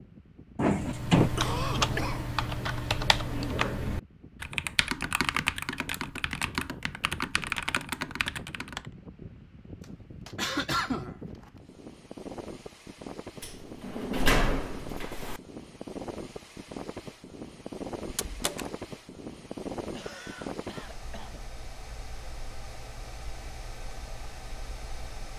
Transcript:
(no speech)